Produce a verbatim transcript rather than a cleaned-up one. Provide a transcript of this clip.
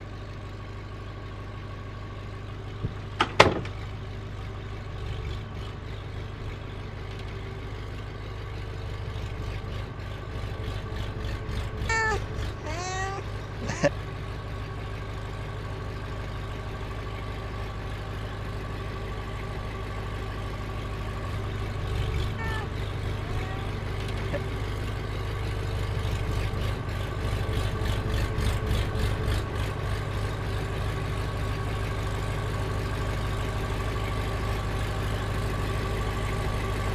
(no speech)